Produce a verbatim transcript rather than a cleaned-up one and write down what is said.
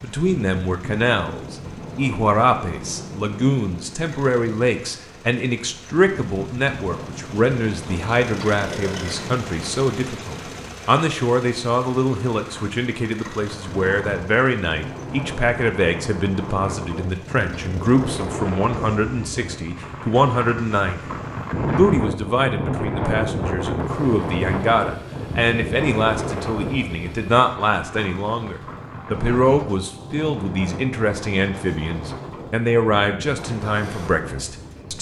Between them were canals, ihuarapes, lagoons, temporary lakes, an inextricable network which renders the hydrography of this country so difficult. On the shore they saw the little hillocks which indicated the places where, that very night, each packet of eggs had been deposited in the trench in groups of from one hundred sixty to one hundred ninety. The booty was divided between the passengers and crew of the jangada, and if any lasted till the evening, it did not last any longer. The pirogue was filled with these interesting amphibians, and they arrived just in time for breakfast.